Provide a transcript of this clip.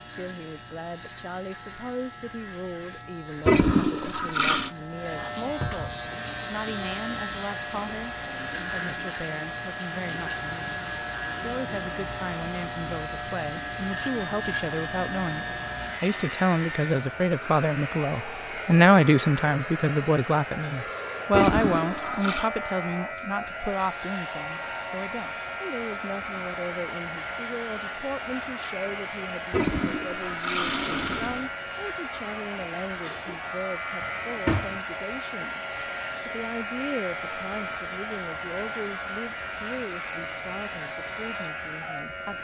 Still, he was glad that Charlie supposed that he ruled, even though the supposition was mere small talk. Naughty man, as the lads call her, said Mr. Bear, looking very much amused. He always has a good time when Nan comes over to play, and the two will help each other without knowing it. I used to tell him because I was afraid of Father and Niccolo, and now I do sometimes because the boys laugh at me. Well, I won't, only Papa tells me not to put off doing things, so I don't. And there was nothing whatever in his figure or deportment to show that he had lived for several years in France, or to chatter in a language whose verbs had 4 conjugations. But the idea of the constant living as the Augurs lived seriously startled the prudence in him.